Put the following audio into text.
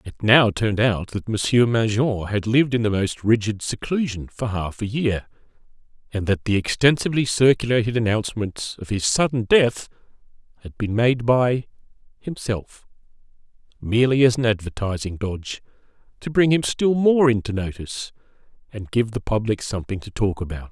It now turned out that Monsieur Mangin had lived in the most rigid seclusion for half a year, and that the extensively circulated announcements of his sudden death had been made by himself, merely as an advertising dodge, to bring him still more into notice and give the public something to talk about.